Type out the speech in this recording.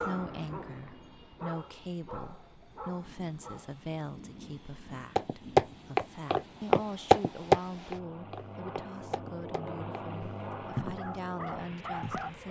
No anchor, no cable, no fences avail to keep a fact. They all shoot a wild bull, it would toss the good and beautiful, a fighting down the unjust and